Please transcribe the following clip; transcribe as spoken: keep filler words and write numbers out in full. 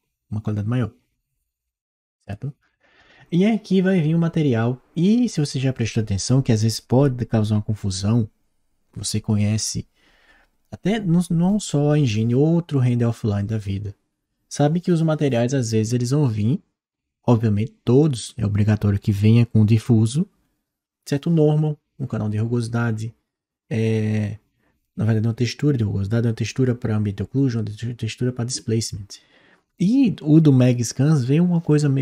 uma qualidade maior, certo? E aqui vai vir o material, e se você já prestou atenção, que às vezes pode causar uma confusão, você conhece até não, não só a engine, outro render offline da vida, sabe que os materiais às vezes eles vão vir, obviamente todos, é obrigatório que venha com difuso, certo? Normal, um canal de rugosidade, é, na verdade uma textura de rugosidade, uma textura para ambient occlusion, uma textura para displacement. E o do Megscans veio uma coisa meio